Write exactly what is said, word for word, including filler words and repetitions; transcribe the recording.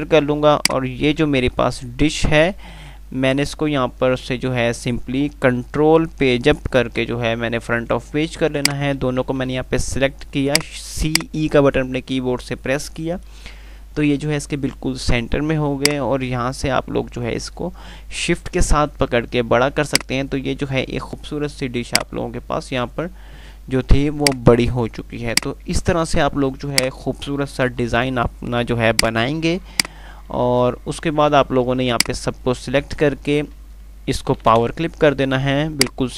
कर लूँगा और ये जो मेरे पास डिश है मैंने इसको यहाँ पर से जो है सिंपली कंट्रोल पेज अप करके जो है मैंने फ्रंट ऑफ पेज कर लेना है। दोनों को मैंने यहाँ पे सिलेक्ट किया, सी ई का बटन अपने कीबोर्ड से प्रेस किया तो ये जो है इसके बिल्कुल सेंटर में हो गए और यहाँ से आप लोग जो है इसको शिफ्ट के साथ पकड़ के बड़ा कर सकते हैं। तो ये जो है एक खूबसूरत सी डिश आप लोगों के पास यहाँ पर जो थी वो बड़ी हो चुकी है। तो इस तरह से आप लोग जो है खूबसूरत सा डिज़ाइन अपना जो है बनाएंगे और उसके बाद आप लोगों ने यहाँ पे सबको सिलेक्ट करके इसको पावर क्लिप कर देना है बिल्कुल